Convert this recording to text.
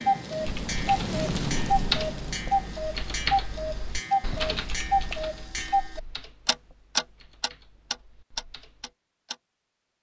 (no speech)